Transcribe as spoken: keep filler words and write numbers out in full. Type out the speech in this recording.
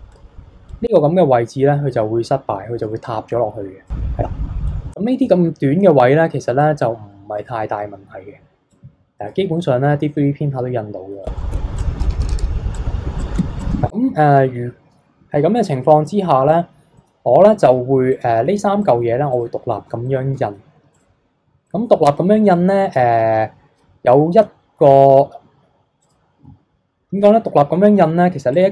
呢個咁嘅位置咧，佢就會失敗，佢就會塌咗落去嘅，係啦。咁呢啲咁短嘅位咧，其實咧就唔係太大問題嘅。誒，基本上咧啲 three D printer 都印到嘅。咁誒、呃，如係咁嘅情況之下咧，我咧就會誒、呃、呢三嚿嘢咧，我會獨立咁樣印。咁獨立咁樣印咧，誒、呃、有一個點講咧？獨立咁樣印咧，其實呢一